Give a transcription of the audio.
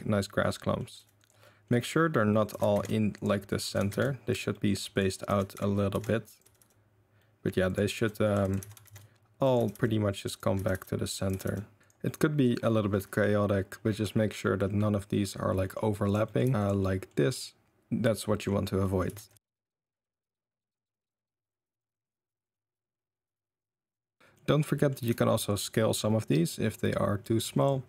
nice grass clumps. Make sure they're not all in like the center. They should be spaced out a little bit. But yeah, they should all pretty much just come back to the center. It could be a little bit chaotic, but just make sure that none of these are like overlapping like this. That's what you want to avoid. Don't forget that you can also scale some of these if they are too small.